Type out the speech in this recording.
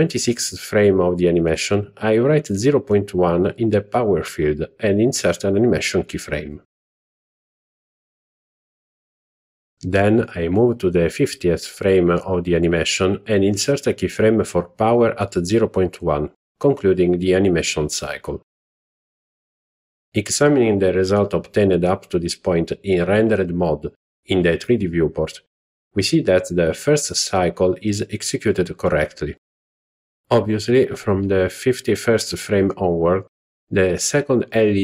26th frame of the animation, I write 0.1 in the power field and insert an animation keyframe. Then I move to the 50th frame of the animation and insert a keyframe for power at 0.1, concluding the animation cycle. Examining the result obtained up to this point in rendered mode in the 3D viewport, we see that the first cycle is executed correctly. Obviously, from the 51st frame onward, the second LED